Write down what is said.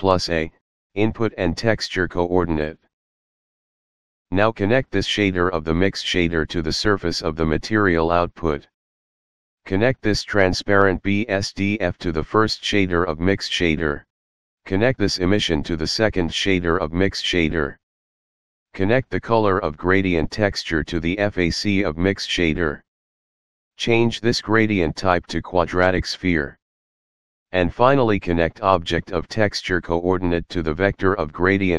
plus A, input and texture coordinate. Now connect this shader of the mix shader to the surface of the material output. Connect this transparent BSDF to the first shader of mix shader. Connect this emission to the second shader of mix shader. Connect the color of gradient texture to the FAC of mix shader. Change this gradient type to quadratic sphere. And finally connect object of texture coordinate to the vector of gradient